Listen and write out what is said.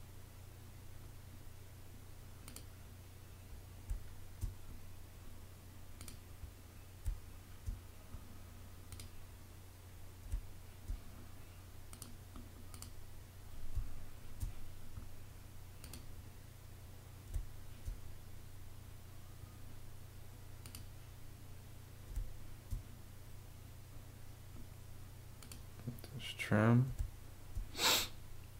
Trim.